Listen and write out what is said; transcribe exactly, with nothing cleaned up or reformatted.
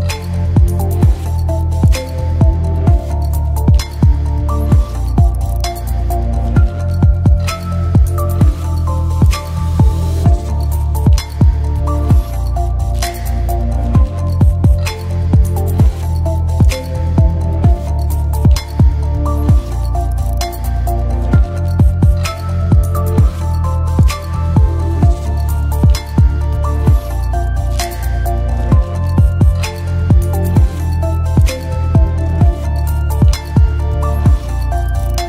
(no speech)